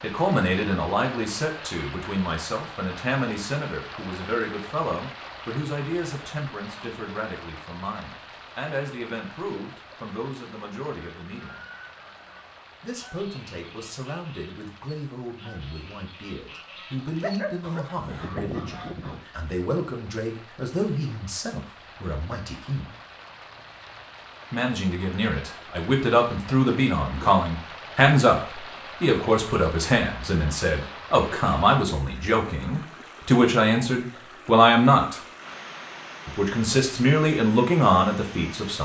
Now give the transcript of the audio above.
It culminated in a lively set to between myself and a Tammany senator who was a very good fellow, but whose ideas of temperance differed radically from mine, and as the event proved, from those of the majority of the meeting. This potentate was surrounded with grave old men with white beards, who believed in the Mohammedan religion, and they welcomed Drake as though he himself were a mighty king. Managing to get near it, I whipped it up and threw the beat on, calling, "Hands up!" He of course put up his hands and then said, "Oh come, I was only joking." To which I answered, "Well, I am not," which consists merely in looking on at the feats of some